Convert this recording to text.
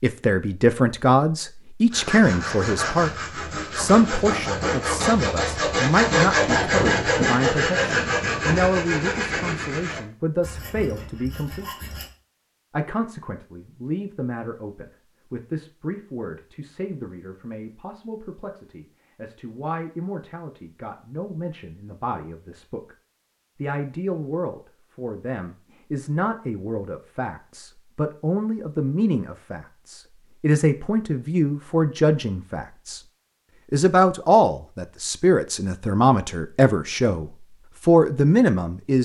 If there be different gods, each caring for his part, some portion of some of us might not be covered with divine protection, and our religious consolation would thus fail to be complete. I consequently leave the matter open, with this brief word to save the reader from a possible perplexity as to why immortality got no mention in the body of this book. The ideal world, for them, is not a world of facts, but only of the meaning of facts. It is a point of view for judging facts. It is about all that the spirits in a thermometer ever show, for the minimum is